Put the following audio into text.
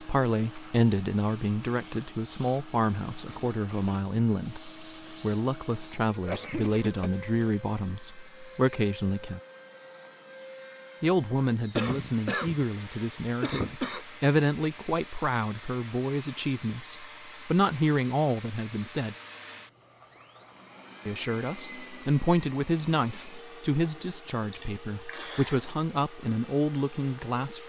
Parley ended in our being directed to a small farmhouse 1/4 mile inland, where luckless travellers, belated on the dreary bottoms, were occasionally kept. The old woman had been listening eagerly to this narrative, evidently quite proud of her boy's achievements, but not hearing all that had been said. He assured us, and pointed with his knife to his discharge paper, which was hung up in an old-looking glass